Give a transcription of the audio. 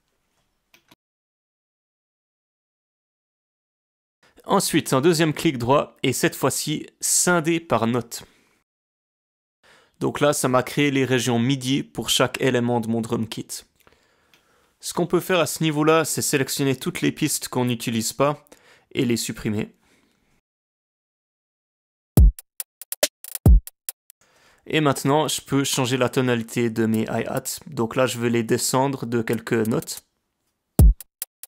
Ensuite, un deuxième clic droit, et cette fois-ci, scinder par note. Donc là, ça m'a créé les régions MIDI pour chaque élément de mon drum kit. Ce qu'on peut faire à ce niveau-là, c'est sélectionner toutes les pistes qu'on n'utilise pas et les supprimer. Et maintenant, je peux changer la tonalité de mes hi-hats. Donc là, je vais les descendre de quelques notes.